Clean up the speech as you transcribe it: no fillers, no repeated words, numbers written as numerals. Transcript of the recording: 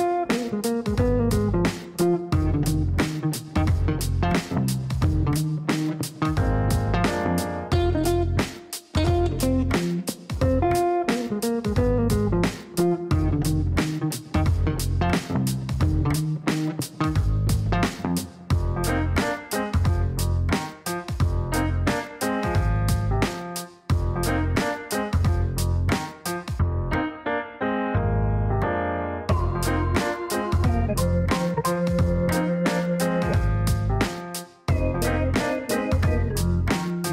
(no speech)